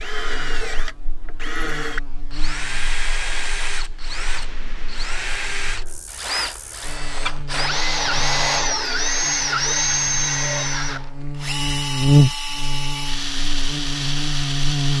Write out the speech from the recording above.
(no speech)